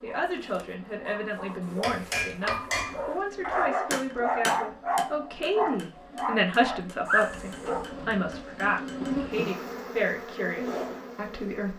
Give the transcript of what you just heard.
The other children had evidently been warned by the announcer, but once or twice Billy broke out with, "Oh, Katie," and then hushed himself up, saying, "I most forgot." Katie was very curious. Back to the earth